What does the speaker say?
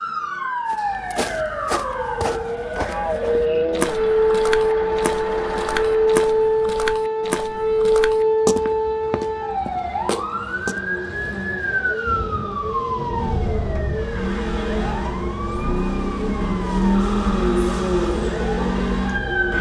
(no speech)